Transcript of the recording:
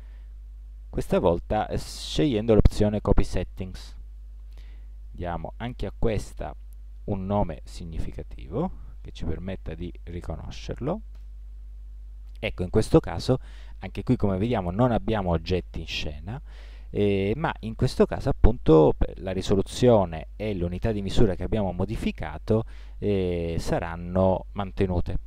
questa volta scegliendo l'opzione Copy Settings. Diamo anche a questa un nome significativo che ci permetta di riconoscerlo. Ecco, in questo caso anche qui, come vediamo, non abbiamo oggetti in scena, ma in questo caso appunto la risoluzione e l'unità di misura che abbiamo modificato saranno mantenute.